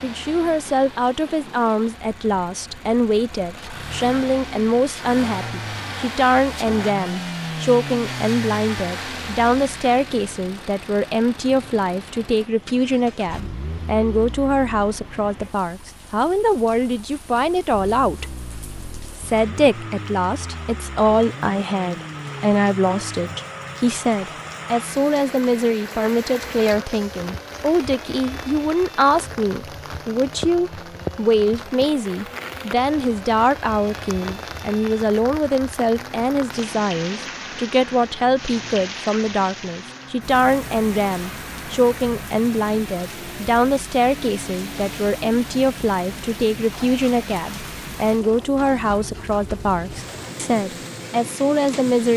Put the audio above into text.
She drew herself out of his arms at last and waited, trembling and most unhappy. She turned and ran, choking and blinded, down the staircases that were empty of life to take refuge in a cab and go to her house across the parks. "How in the world did you find it all out?" said Dick at last. "It's all I had, and I've lost it," he said, as soon as the misery permitted clear thinking. "Oh, Dickie, you wouldn't ask me, would you?" wailed Maisie. Then his dark hour came, and he was alone with himself and his desires to get what help he could from the darkness. She turned and ran, choking and blinded, down the staircases that were empty of life to take refuge in a cab and go to her house across the parks, he said, as soon as the misery